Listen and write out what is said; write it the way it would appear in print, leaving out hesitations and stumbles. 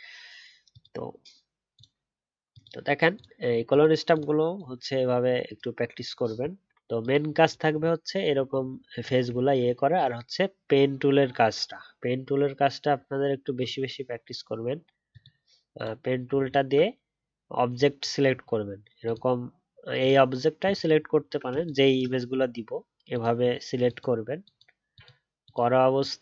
তো দেখেন এই কলন স্টাম্প গুলো হচ্ছে এভাবে একটু প্র্যাকটিস করবেন। তো মেন কাজ থাকবে হচ্ছে এরকম ফেজগুলা করা, আর হচ্ছে পেন টুলের কাজটা আপনাদের একটু বেশি প্র্যাকটিস করবেন। পেন টুলটা দিয়ে অবজেক্ট সিলেক্ট করবেন, এরকম এই অবজেক্টটাই সিলেক্ট করতে পারেন যেই ইমেজগুলো দিব, এভাবে সিলেক্ট করবেন। করা অবস্থা